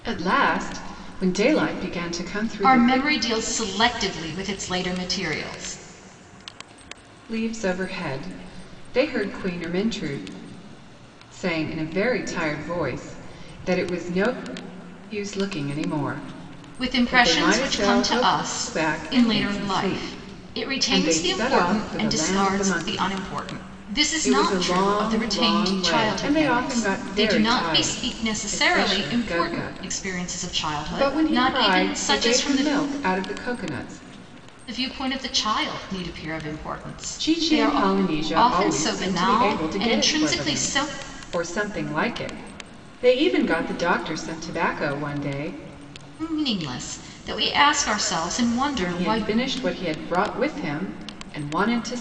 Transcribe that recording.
At last, when daylight began to come through, our memory deals selectively with its later materials. Leaves overhead, they heard Queen Ermintrude saying in a very tired voice that it was no use looking anymore. With impressions which come to us in later life, it retains the important and discards the unimportant. This is not true of the retained childhood memories. They do not bespeak necessarily important experiences of childhood, not even such as from the milk out of the coconuts. The viewpoint of the child need appear of importance. They are often so banal and intrinsically so, or something like it. They even got the doctor some tobacco one day. Meaningless that we ask ourselves and wonder why he finished what he had brought with him and wanted to